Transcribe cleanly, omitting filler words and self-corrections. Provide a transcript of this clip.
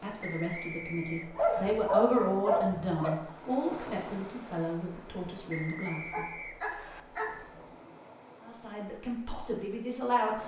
As for the rest of the committee, they were overawed and dumb, all except the little fellow with the tortoise-rimmed glasses. Outside that can possibly be disallowed.